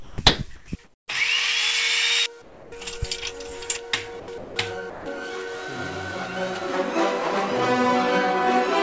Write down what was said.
(no speech)